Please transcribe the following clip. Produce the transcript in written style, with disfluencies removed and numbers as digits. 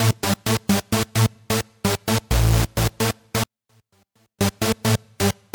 (no speech)